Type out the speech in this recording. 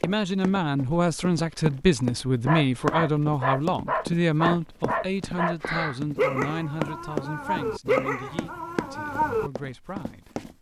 Imagine a man who has transacted business with me for I don't know how long, to the amount of 800,000 or 900,000 francs during the year, for great pride.